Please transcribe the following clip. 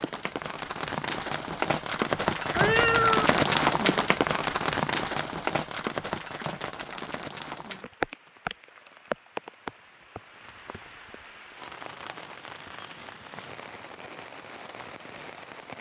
(no speech)